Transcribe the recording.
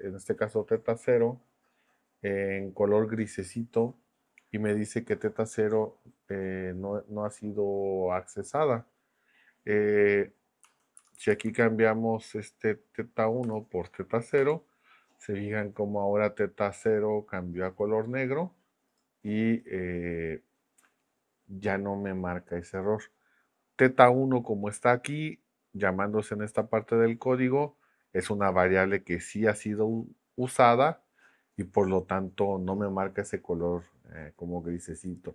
en este caso teta 0, en color grisecito, y me dice que teta 0 no ha sido accesada. Si aquí cambiamos teta 1 por teta 0, se fijan como ahora teta 0 cambió a color negro y ya no me marca ese error. Teta 1, como está aquí, llamándose en esta parte del código, es una variable que sí ha sido usada y por lo tanto no me marca ese color como grisecito.